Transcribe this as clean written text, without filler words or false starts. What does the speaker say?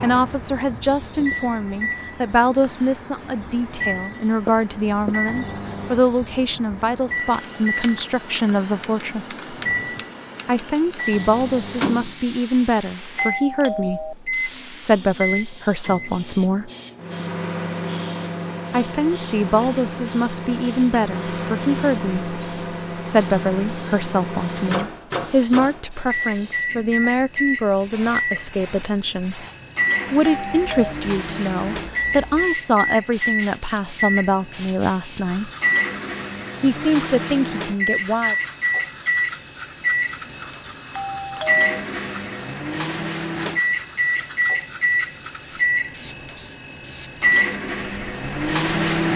An officer has just informed me that Baldos missed not a detail in regard to the armament or the location of vital spots in the construction of the fortress. I fancy Baldos's must be even better, for he heard me," said Beverly, herself once more. "I fancy Baldos's must be even better, for he heard me," said Beverly, herself once more. His marked preference for the American girl did not escape attention. "Would it interest you to know that I saw everything that passed on the balcony last night? He seems to think he can get wild."